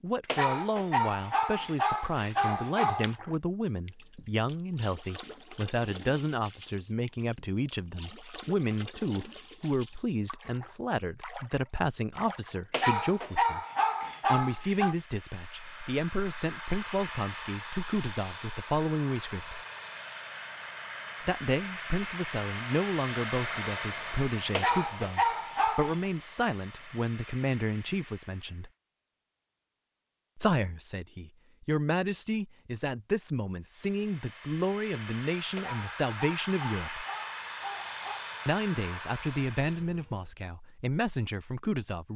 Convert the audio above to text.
What for a long while specially surprised and delighted him were the women, young and healthy, without a dozen officers making up to each of them. Women, too, who were pleased and flattered that a passing officer should joke with them. On receiving this dispatch, the Emperor sent Prince Volkonsky to Kutuzov with the following rescript. That day, Prince Vasily no longer boasted of his protégé Kutuzov, but remained silent when the commander-in-chief was mentioned. "Sire," said he, "your Majesty is at this moment singing the glory of the nation and the salvation of Europe." 9 days after the abandonment of Moscow, a messenger from Kutuzov